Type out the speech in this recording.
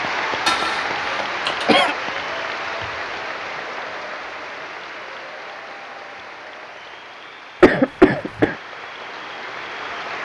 (no speech)